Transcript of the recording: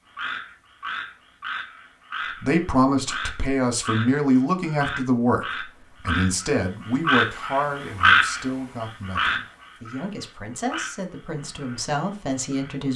They promised to pay us for merely looking after the work, and instead we worked hard and have still got nothing. The youngest princess, said the prince to himself as he entered his